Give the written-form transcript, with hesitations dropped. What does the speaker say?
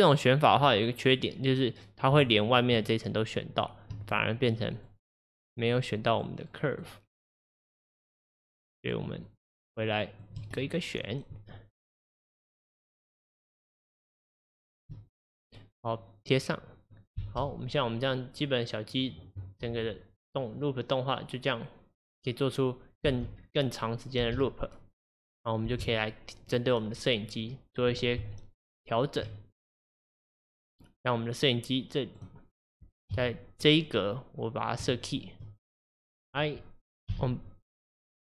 这种选法的话有一个缺点，就是它会连外面的这一层都选到，反而变成没有选到我们的 curve。所以我们回来一个一个选。好，贴上。好，我们像我们这样基本小鸡整个的loop 动画就这样可以做出更长时间的 loop， 然后我们就可以来针对我们的摄影机做一些调整。像我们的摄影机在这一格，我把它设 key， 我们